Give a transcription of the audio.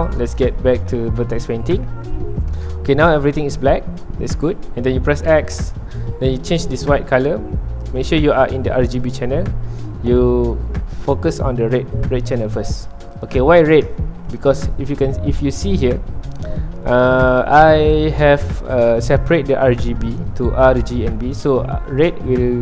let's get back to vertex painting. Okay, now everything is black. That's good. And then you press X, then you change this white color. Make sure you are in the RGB channel. You focus on the red channel first. Okay, why red? Because if you see here, I have separate the RGB to R, G and B. So red will